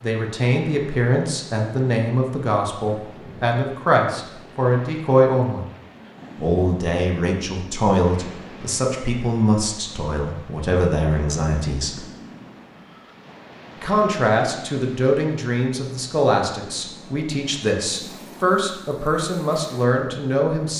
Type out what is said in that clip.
They retain the appearance and the name of the gospel and of Christ for a decoy only. All day Rachel toiled, as such people must toil, whatever their anxieties. Contrast to the doting dreams of the scholastics, we teach this. First, a person must learn to know himself